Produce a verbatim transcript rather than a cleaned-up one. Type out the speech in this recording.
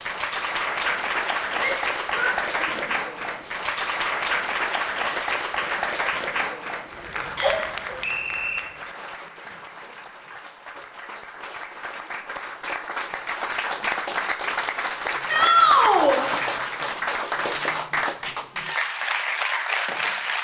(no speech)